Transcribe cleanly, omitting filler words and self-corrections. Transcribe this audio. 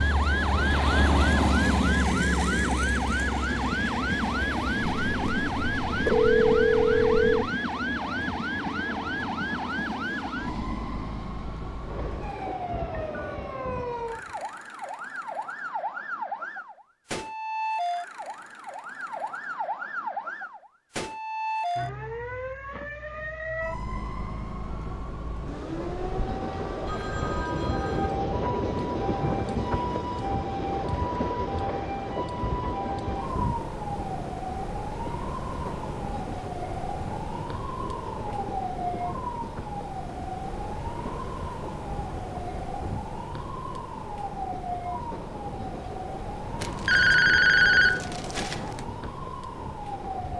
(no speech)